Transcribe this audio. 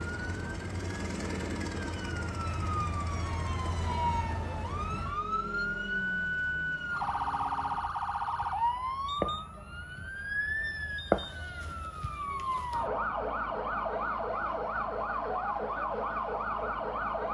(no speech)